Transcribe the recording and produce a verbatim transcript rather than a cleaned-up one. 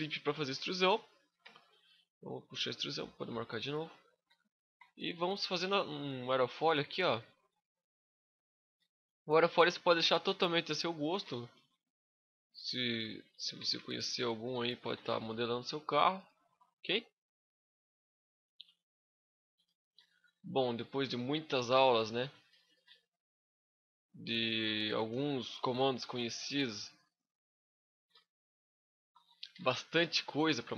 clipe para fazer extrusão. Vamos puxar a extrusão, pode marcar de novo. E vamos fazendo um aerofólio aqui, ó. O aerofólio você pode deixar totalmente a seu gosto. Se, se você conhecer algum aí, pode estar modelando seu carro, ok? Bom, depois de muitas aulas, né, de alguns comandos conhecidos, bastante coisa para